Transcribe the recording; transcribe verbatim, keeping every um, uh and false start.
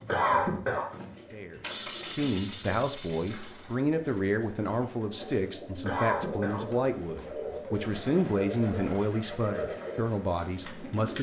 Keenan, the houseboy, bringing up the rear with an armful of sticks and some fat splinters of lightwood, which were soon blazing with an oily sputter, kernel bodies, mustard